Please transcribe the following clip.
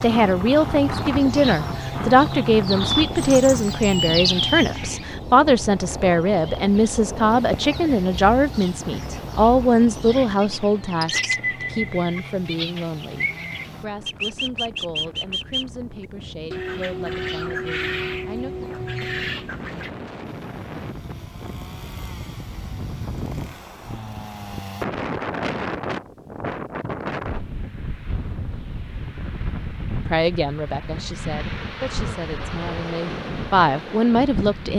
They had a real Thanksgiving dinner. The doctor gave them sweet potatoes and cranberries and turnips. Father sent a spare rib, and Mrs. Cobb a chicken and a jar of mincemeat. All one's little household tasks to keep one from being lonely. Grass glistened like gold, and the crimson paper shade glowed like a giant ruby. I know. Try again, Rebecca, she said. But she said it smilingly. 5. One might have looked in